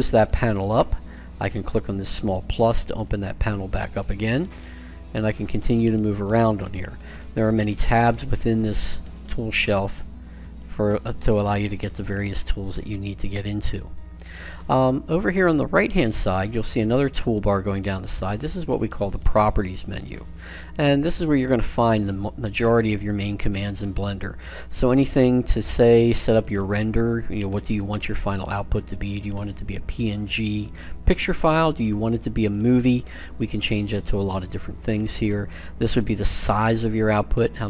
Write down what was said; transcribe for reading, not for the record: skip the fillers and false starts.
that panel up, I can click on this small plus to open that panel back up again, and I can continue to move around on here. There are many tabs within this tool shelf to allow you to get the various tools that you need to get into. Over here on the right hand side, you'll see another toolbar going down the side. This is what we call the properties menu, and this is where you're going to find the majority of your main commands in Blender. So anything to say, set up your render, what do you want your final output to be? Do you want it to be a PNG picture file? Do you want it to be a movie? We can change that to a lot of different things here. This would be the size of your output, how